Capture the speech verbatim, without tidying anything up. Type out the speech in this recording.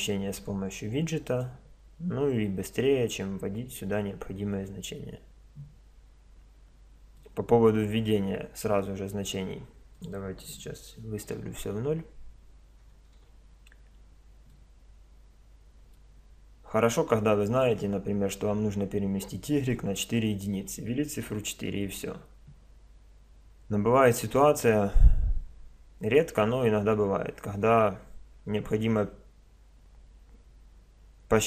с помощью виджета, ну и быстрее, чем вводить сюда необходимые значения. По поводу введения сразу же значений. Давайте сейчас выставлю все в ноль. Хорошо, когда вы знаете, например, что вам нужно переместить y на четыре единицы. Ввели цифру четыре и все. Но бывает ситуация, редко, но иногда бывает, когда необходимо